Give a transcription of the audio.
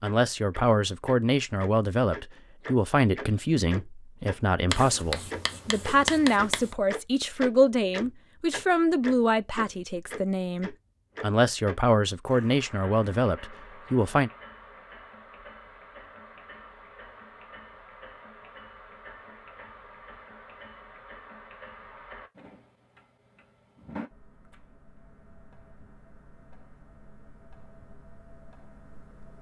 Unless your powers of coordination are well developed, you will find it confusing, if not impossible. The pattern now supports each frugal dame, which from the blue-eyed Patty takes the name. Unless your powers of coordination are well developed, you will find...